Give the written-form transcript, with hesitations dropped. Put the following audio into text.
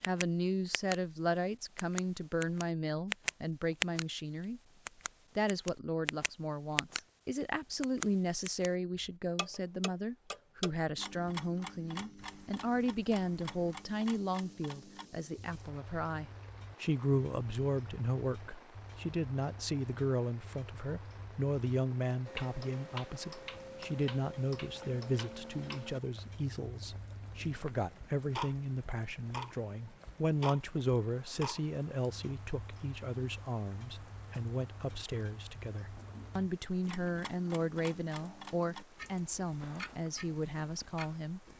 have a new set of Luddites coming to burn my mill and break my machinery? That is what Lord Luxmore wants." "Is it absolutely necessary we should go?" said the mother, who had a strong home cleaning, and already began to hold tiny Longfield as the apple of her eye. She grew absorbed in her work. She did not see the girl in front of her, nor the young man copying opposite. She did not notice their visits to each other's easels. She forgot everything in the passion of drawing. When lunch was over, Cissy and Elsie took each other's arms and went upstairs together. On between her and Lord Ravenel, or Anselmo, as he would have us call him,